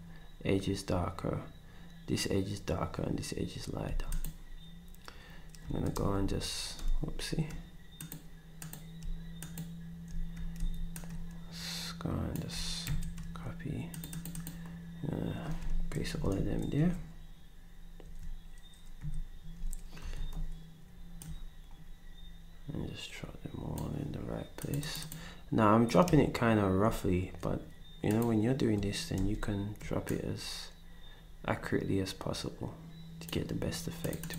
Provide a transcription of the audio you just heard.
edge is darker, this edge is darker, and this edge is lighter. I'm gonna go and just, whoopsie, let's go and just copy, paste all of them there. And just drop them all in the right place. Now I'm dropping it kind of roughly, but you know, when you're doing this, then you can drop it as accurately as possible to get the best effect.